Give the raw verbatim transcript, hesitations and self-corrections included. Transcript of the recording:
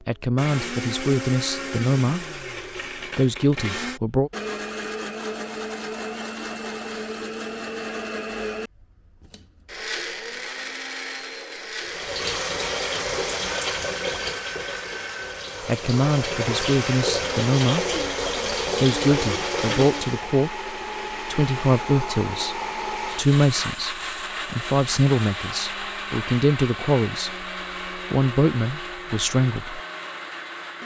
At command of his worthiness the nomarch, those guilty were brought. At command of his worthiness the nomarch, those guilty were brought to the court, twenty-five earth tillers, two masons, and five sandal makers were condemned to the quarries. One boatman was strangled.